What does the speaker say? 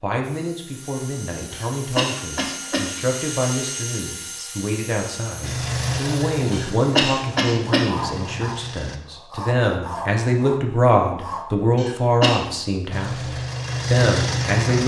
5 minutes before midnight, Tommy Tompkins, instructed by Mr. News, who waited outside, came away with 1 pocket full of rings and shirt studs. To them, as they looked abroad, the world far off seemed happy. Them, as they